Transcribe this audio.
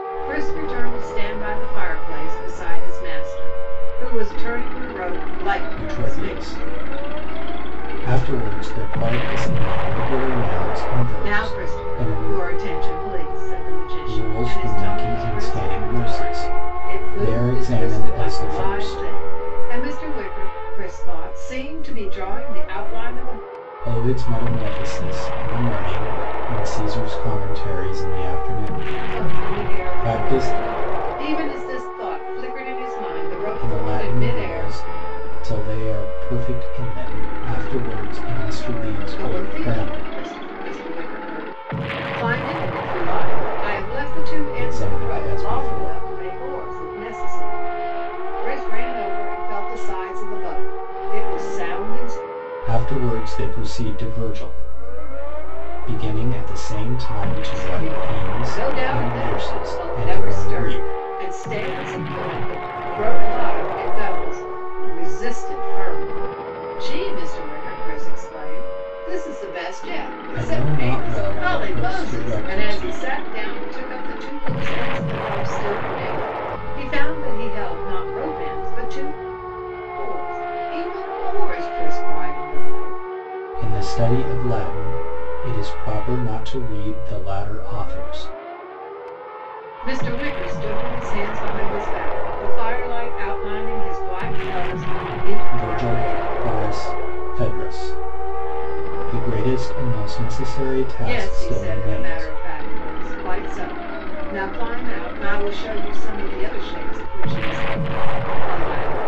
Chris returned to stand by the fireplace beside his master, who was turning the rope like twists. Afterwards, they parted the regular rounds conversed. Now, Christopher, your attention, please, said the magician. Rules for making and staying nurses. They are examined as the first. And Mr. Wicker, Chris thought, seemed to be drawing the outline of a... Ovid's Metamorphosis in the morning, and Caesar's Commentaries in the afternoon. Practiced. Even as this thought flickered in his mind, the rope rolled in midair till they are perfect in them. Afterwards, in Mr. Leeds' great grammar. Mr. Wicker. Climb in if you like. I have left the two ends of the rope long enough to make oars if necessary. Chris ran over and felt the sides of the boat. It was sound and steady. Afterwards, they proceed to Virgil, beginning at the same time to write hymns and verses and to learn Greek. And staying supported, broke bottom and doubles, resisted firmly. Gee, Mr. Wicker, Chris exclaimed, this is the best yet, except Amos. Golly Moses! And as he sat down and took up the two loose ends of the rope still remaining, he found that he held not rope ends, but two oars. Even oars, Chris cried in delight. In the study of Latin, it is proper not to read the latter authors. Mr. Wicker stood with his hands behind his back, the firelight outlining his black clothes in Virgil, Horace, Phaedrus. The greatest and most necessary task still remains. Yes, he said, in a matter-of-fact voice. Quite so. Now climb out, and I will show you some of the other shapes of which he is capable.